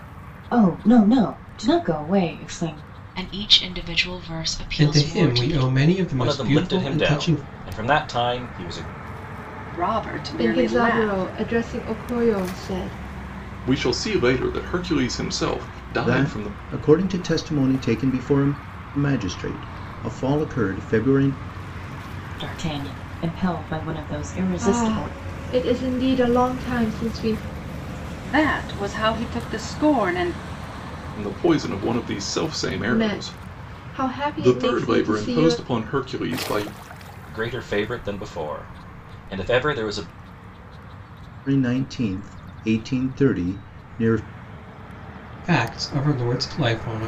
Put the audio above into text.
Oh, no, do not go away, exclaimed. And each individual verse appeals more to him. And to him we owe many of the most beautiful and touching. And from that time he was a... Robert merely laughed. Addressing Okoyo, said, "We shall see later that Hercules himself died from the..." According to testimony taken before a magistrate, a fall occurred February... D'Artagnan, impelled by one of those irresistible... it is indeed a long time since we... That was how he took the scorn and the poison of one of these self-same arrows. How happy the third labor imposed upon Hercules by... greater favorite than before. And if ever there was a... February 19th, 1830, near... Facts of our Lord's life on